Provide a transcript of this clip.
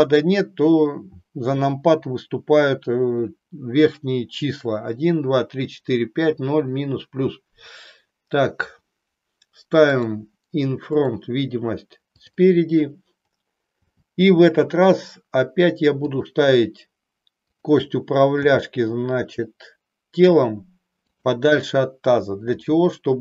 нет, то за numpad выступают верхние числа. 1, 2, 3, 4, 5, 0, минус, плюс. Так, ставим in front видимость спереди. И в этот раз опять я буду ставить кость управляшки, значит, телом подальше от таза. Для чего? Чтобы